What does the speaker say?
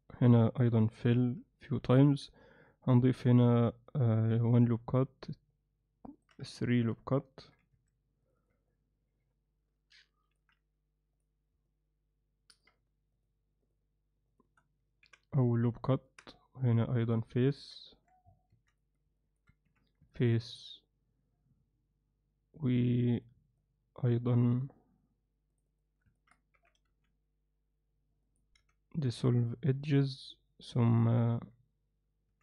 هنا ايضا fill few times. هنضيف هنا 1 loop cut 3 loop cut. أو loop cut. وهنا أيضا face وأيضا dissolve edges ثم